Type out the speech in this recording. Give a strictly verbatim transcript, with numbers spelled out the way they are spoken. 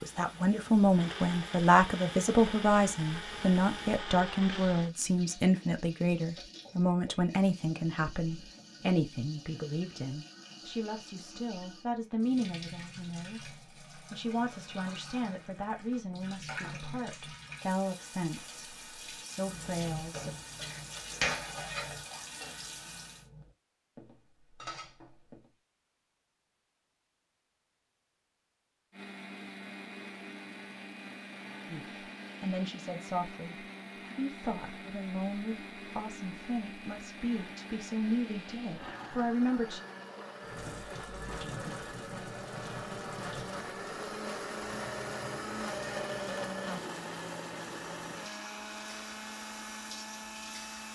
It was that wonderful moment when, for lack of a visible horizon, the not yet darkened world seems infinitely greater, a moment when anything can happen, anything be believed in. She loves you still, that is the meaning of it all, you know. And she wants us to understand that for that reason we must keep apart. Fell of sense, so frail, so... And then she said softly, "Have you thought what a lonely, awesome thing it must be to be so nearly dead?" For I remembered she...